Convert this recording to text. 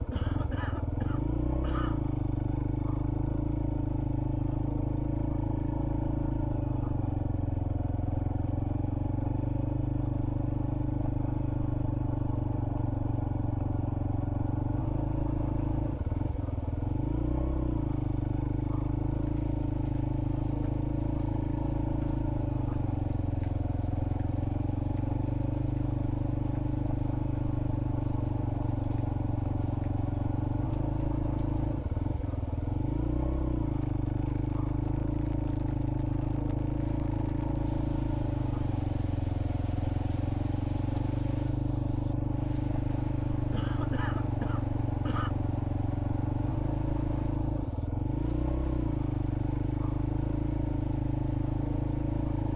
(no speech)